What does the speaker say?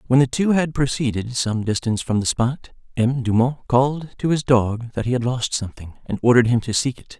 When the two had proceeded some distance from the spot, M. Dumont called to his dog that he had lost something and ordered him to seek it.